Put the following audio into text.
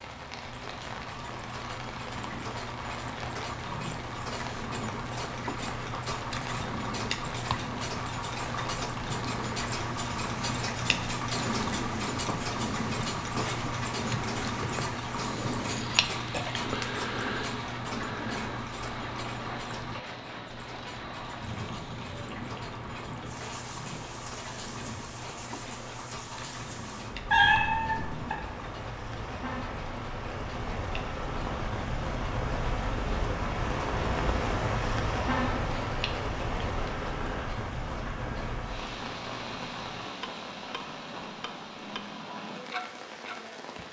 (no speech)